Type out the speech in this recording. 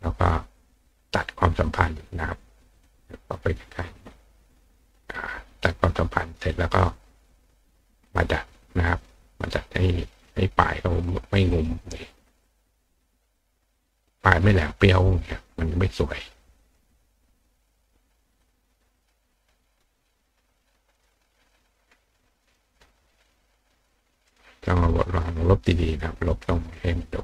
แล้วก็ตัดความสัมพันธ์นะครับก็ไปใกล้ตัดความสัมพันธ์เสร็จแล้วก็มาดัดนะครับมาดัดให้ปลายเขาไม่งุมเลยปลายไม่แหลมเปรี้ยวเนี่ยมันไม่สวยต้องระวังลบดีๆนะครับลบต้องให้มัน